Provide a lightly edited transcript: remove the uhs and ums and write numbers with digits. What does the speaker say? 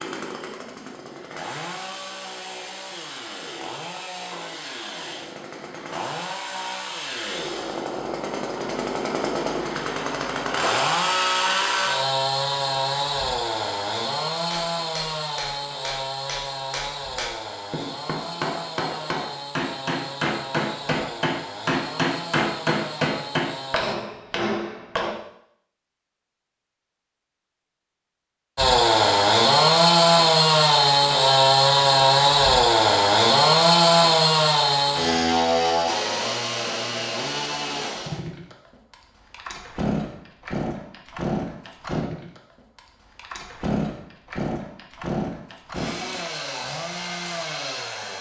(no speech)